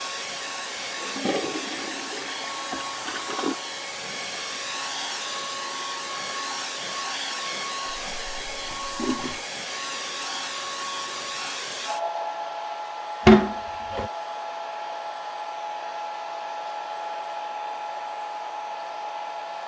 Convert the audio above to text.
(no speech)